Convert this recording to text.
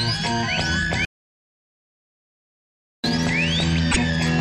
(no speech)